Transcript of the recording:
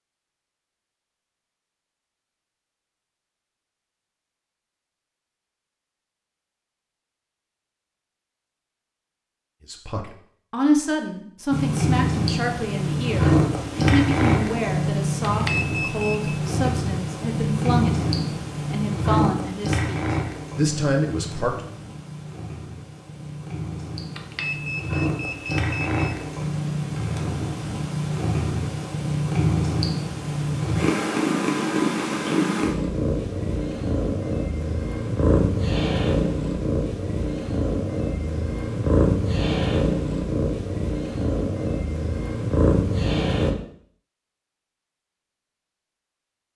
his pocket. On a sudden, something smacked him sharply in the ear, and he became aware that a soft, cold substance had been flung at him, and had fallen at his feet. This time it was parked.